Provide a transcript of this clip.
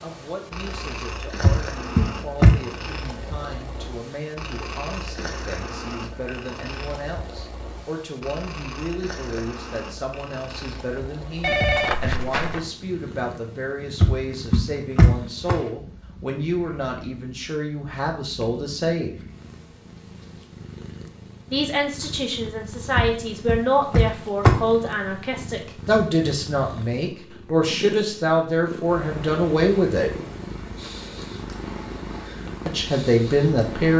Of what use is it to argue the quality of giving time to a man who honestly thinks he is better than anyone else, or to one who really believes that someone else is better than he? And why dispute about the various ways of saving one's soul when you are not even sure you have a soul to save? These institutions and societies were not therefore called anarchistic. Thou didst not make, nor shouldest thou therefore have done away with it. Had they been the pair